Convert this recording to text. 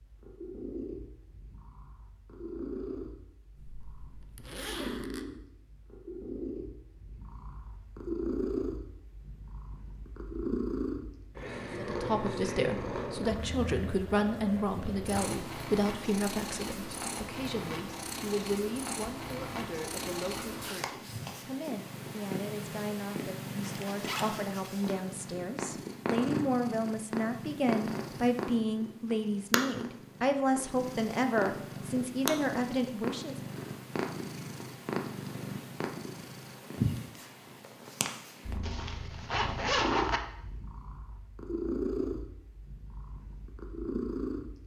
Top of the stair, so that children could run and romp in the gallery without fear of accident. Occasionally, he would relieve one or other of the local clergy. Come in, he added as Guy knocked at his door to offer to help him downstairs. Lady Morville must not begin by being lady's maid. I have less hope than ever, since even her evident wishes.